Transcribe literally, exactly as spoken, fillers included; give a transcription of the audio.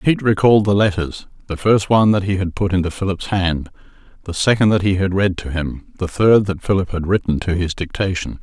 Pete recalled the letters, the first one that he had put into Philip's hand, the second that he had read to him, the third that Philip had written to his dictation.